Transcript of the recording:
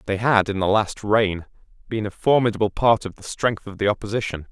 They had, in the last reign, been a formidable part of the strength of the opposition,